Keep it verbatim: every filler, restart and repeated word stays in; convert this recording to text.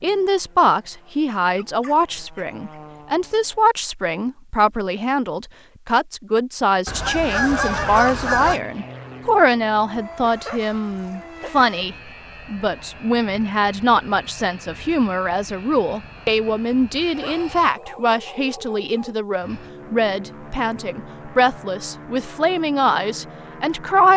In this box, he hides a watch spring, and this watch spring, properly handled, cuts good-sized chains and bars of iron. Coronel had thought him funny, but women had not much sense of humor as a rule. A woman did, in fact, rush hastily into the room, red, panting, breathless, with flaming eyes, and cried